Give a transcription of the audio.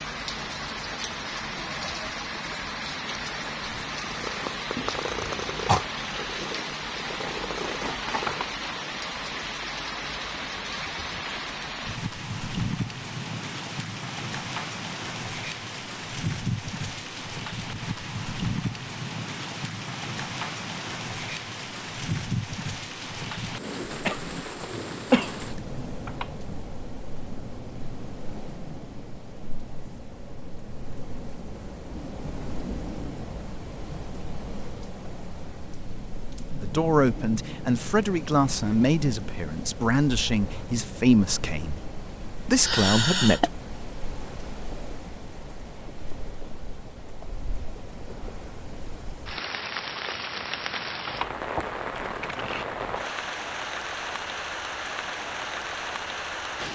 The door opened, and Frederic Larsan made his appearance, brandishing his famous cane. This clown had met...